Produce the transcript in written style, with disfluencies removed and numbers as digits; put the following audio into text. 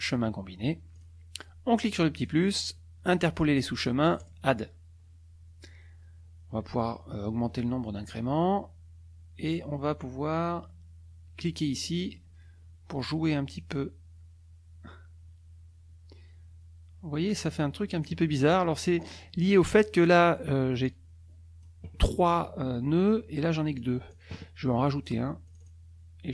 chemin combiné. On clique sur le petit plus, interpoler les sous-chemins, add. On va pouvoir augmenter le nombre d'incréments et on va pouvoir cliquer ici pour jouer un petit peu. Vous voyez, ça fait un truc un petit peu bizarre. Alors c'est lié au fait que là j'ai 3 nœuds et là j'en ai que 2. Je vais en rajouter un.